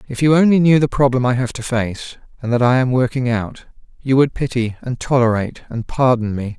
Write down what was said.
If you only knew the problem I have to face, and that I am working out, you would pity and tolerate and pardon me